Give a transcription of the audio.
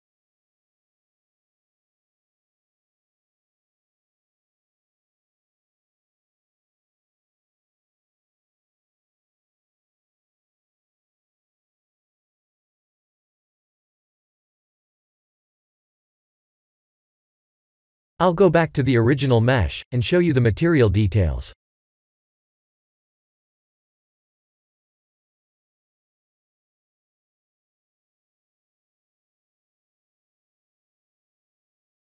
I'll go back to the original mesh, and show you the material details.